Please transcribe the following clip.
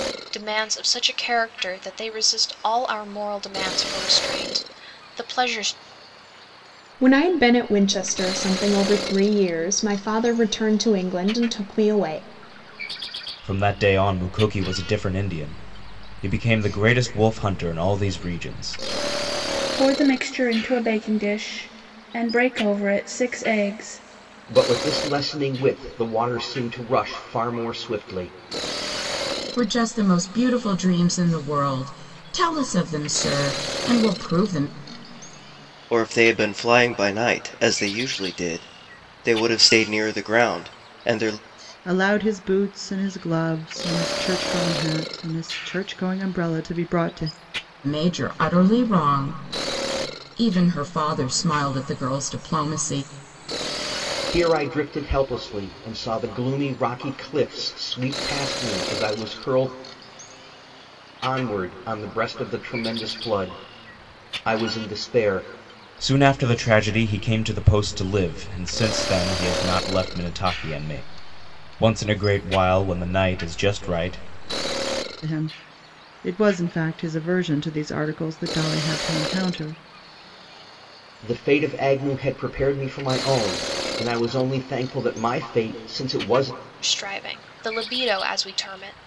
demands of such a character that they resist all our moral demands for restraint. The pleasures. When I had been at Winchester something over 3 years, my father returned to England and took me away. From that day on, Mukoki was a different Indian. He became the greatest wolf hunter in all these regions. Pour the mixture into a baking dish and break over it 6 eggs. But with this lessening width, the waters seemed to rush far more swiftly. We're just the most beautiful dreams in the world. Tell us of them, sir, and we'll prove them. Or if they had been flying by night, as they usually did, they would have stayed nearer the ground, and allowed his boots and his gloves and his church-going hat and his church-going umbrella to be brought to him. Major utterly wrong. Even her father smiled at the girl's diplomacy. Here I drifted helplessly and saw the gloomy rocky cliffs sweep past me as I was hurled onward on the breast of the tremendous flood. I was in despair. Soon after the tragedy, he came to the post to live, and since then he has not left Minnetonka and me. Once in a great while, when the night is just right. To him. It was, in fact, his aversion to these articles that Dolly had to encounter. The fate of Agnew had prepared me for my own, and I was only thankful that my fate, since it was striving, the libido as we term it,